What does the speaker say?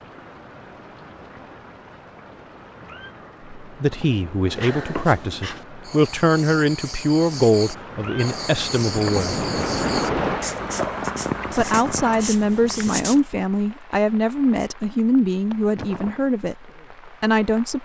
that he who is able to practice it will turn her into pure gold of inestimable worth. But outside the members of my own family, I have never met a human being who had even heard of it, and I don't suppose